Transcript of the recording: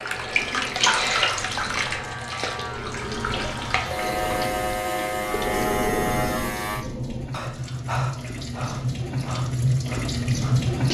(no speech)